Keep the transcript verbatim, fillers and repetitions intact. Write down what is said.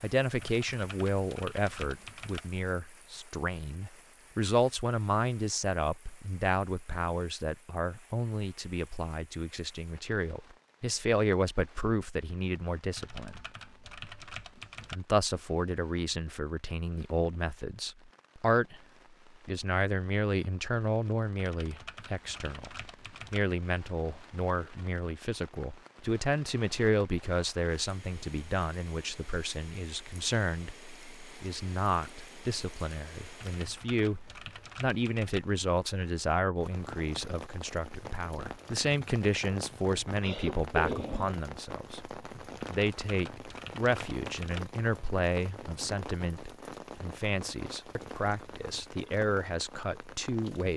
Identification of will or effort with mere strain results when a mind is set up, endowed with powers that are only to be applied to existing material. His failure was but proof that he needed more discipline, and thus afforded a reason for retaining the old methods. Art is neither merely internal nor merely external, merely mental nor merely physical. To attend to material because there is something to be done in which the person is concerned is not disciplinary in this view, not even if it results in a desirable increase of constructive power. The same conditions force many people back upon themselves. They take refuge in an interplay of sentiment and fancies. In practice, the error has cut two ways.